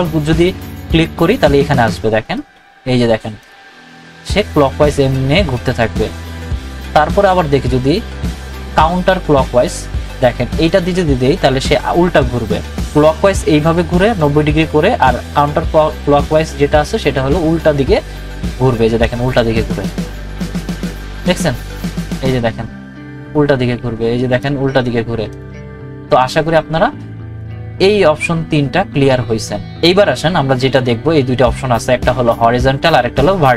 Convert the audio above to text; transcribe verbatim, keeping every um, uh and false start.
যদি ক্লিক করি তাহলে এখানে আসবে, দেখেন এই যে দেখেন সে ক্লকওয়াইজ এমনি ঘুরতে থাকবে। তারপরে আবার দেখি যদি কাউন্টার ক্লকওয়াইজ, দেখেন এইটা দিয়ে যদি দেই তাহলে সে উল্টা ঘুরবে। ক্লকওয়াইজ এইভাবে ঘুরে নব্বই ডিগ্রি করে, আর কাউন্টার ক্লকওয়াইজ যেটা আছে সেটা হলো উল্টা দিকে ঘুরবে। যে দেখেন উল্টা দিকে ঘুরে, দেখছেন এই যে দেখেন উল্টা দিকে ঘুরবে, এই যে দেখেন উল্টা দিকে ঘুরে। তো আশা করি আপনারা এই অপশন তিনটা ক্লিয়ার হয়েছেন। এইবার আসেন আমরা যেটা দেখবো, এই দুইটা অপশন আছে, একটা হলো হরিজন্টাল আর একটা হলো